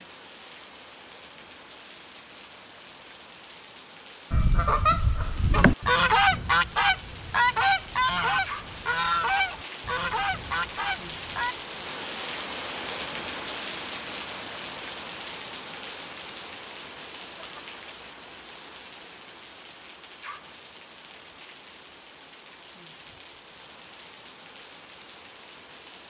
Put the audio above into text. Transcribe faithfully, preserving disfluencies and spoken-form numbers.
(no speech)